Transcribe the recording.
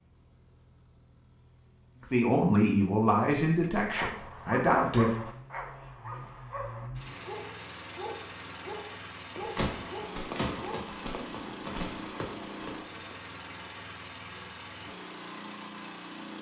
The only evil lies in detection. I doubt if...